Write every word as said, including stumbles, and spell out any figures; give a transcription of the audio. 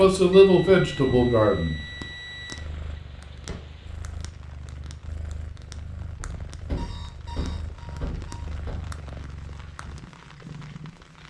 It's a little vegetable garden.